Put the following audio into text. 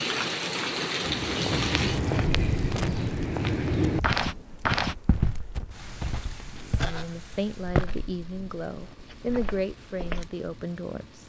seen in the faint light of the evening glow in the great frame of the open doors.